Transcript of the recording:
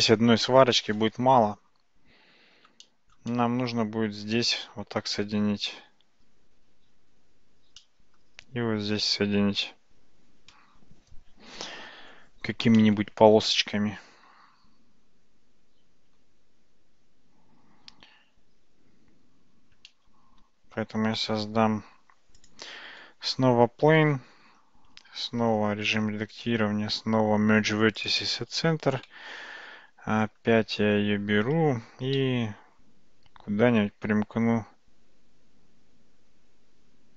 Здесь одной сварочки будет мало. Нам нужно будет здесь вот так соединить. И вот здесь соединить какими-нибудь полосочками. Поэтому я создам снова plane, снова режим редактирования, снова merge vertices at center. Опять я ее беру и куда-нибудь примкну